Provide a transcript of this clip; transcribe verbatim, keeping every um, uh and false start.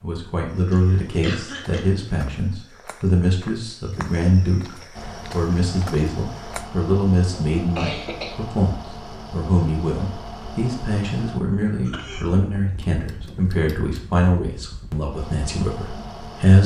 It was quite literally the case that his passions for the mistress of the Grand Duke, or Missus Basil, or little Miss Maidenlike, or Florence, or whom you will, these passions were merely preliminary candors compared to his final race in love with Nancy River. As